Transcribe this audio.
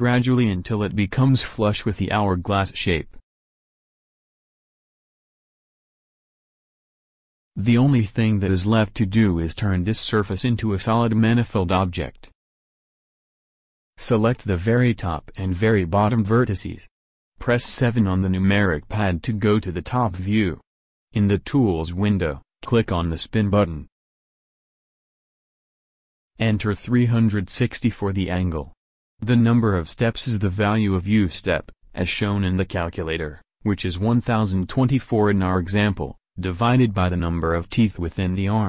gradually until it becomes flush with the hourglass shape. The only thing that is left to do is turn this surface into a solid manifold object. Select the very top and very bottom vertices. Press 7 on the numeric pad to go to the top view. In the Tools window, click on the Spin button. Enter 360 for the angle. The number of steps is the value of U-step, as shown in the calculator, which is 1024 in our example, divided by the number of teeth within the arm.